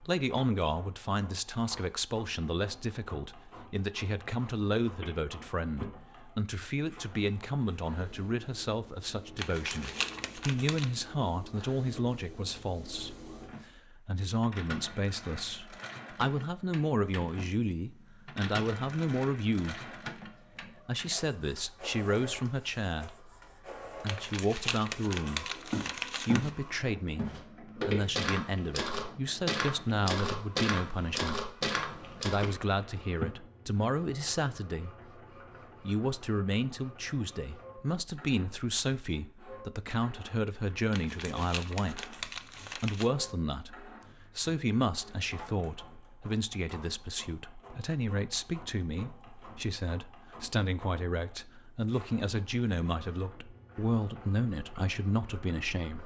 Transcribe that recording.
Lady Ongar would find this task of expulsion the less difficult in that she had come to loathe her devoted friend, and to feel it to be incumbent on her to rid herself of such devotion. He knew in his heart that all his logic was false, and his arguments baseless. "I will have no more of your Julie, and I will have no more of you." As she said this, she rose from her chair, and she walked about the room. "You have betrayed me, and there shall be an end of it. You said just now that it would be no punishment, and I was glad to hear it. Tomorrow it is Saturday. You was to remain till Tuesday." It must have been through Sophie that the Count had heard of her journey to the Isle of Wight, and worse than that, Sophie must, as she thought, have instigated this pursuit. "At any rate, speak to me," she said, standing quite erect, and looking as a Juno might have looked. Were the world known it, I should not have been ashamed.